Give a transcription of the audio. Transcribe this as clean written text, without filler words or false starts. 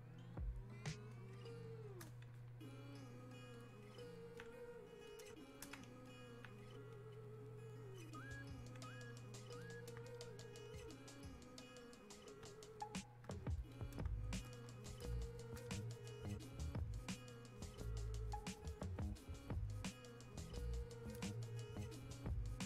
(no speech)